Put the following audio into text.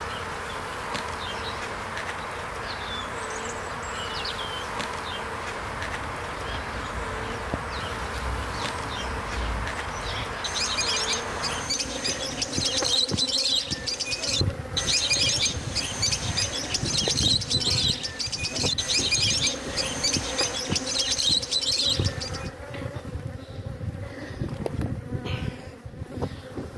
(no speech)